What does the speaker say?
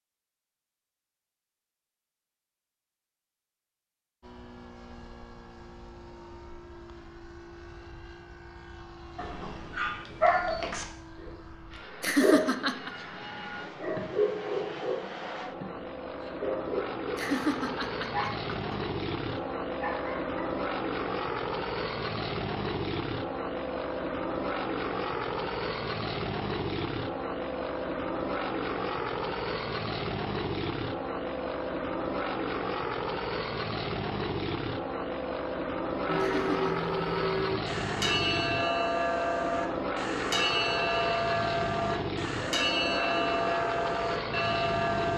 (no speech)